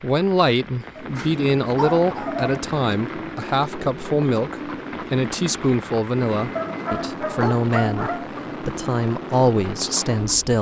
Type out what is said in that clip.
When light, beat in a little at a time a half cupful milk and a teaspoonful vanilla. For no man, the time always stands still.